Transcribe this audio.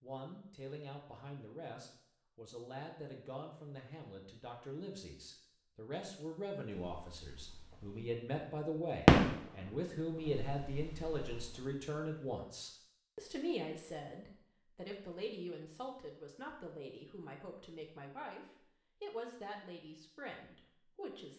One, tailing out behind the rest, was a lad that had gone from the hamlet to Dr. Livesey's. The rest were revenue officers, whom he had met by the way, and with whom he had had the intelligence to return at once. "It was to me," I said, "that if the lady you insulted was not the lady whom I hoped to make my wife, it was that lady's friend, which is